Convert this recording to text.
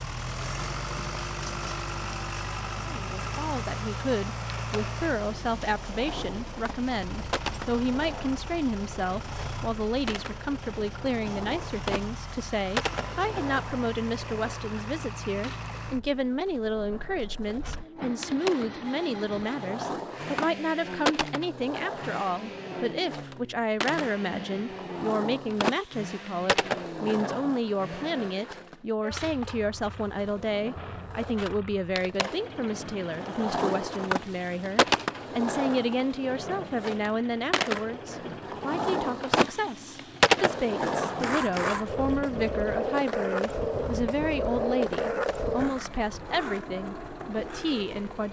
was all that he could, with thorough self-approbation, recommend, though he might constrain himself, while the ladies were comfortably clearing the nicer things, to say, "If I had not promoted Mr. Weston's visits here, and given many little encouragements, and smoothed many little matters, it might not have come to anything after all. But if, which I rather imagine, your making the match, as you call it, means only your planning it, your saying to yourself one idle day, 'I think it would be a very good thing for Miss Taylor if Mr. Weston were to marry her,' and saying it again to yourself every now and then afterwards, why do you talk of success?" Mrs. Bates, the widow of a former vicar of Highbury, was a very old lady, almost past everything but tea and quadrille.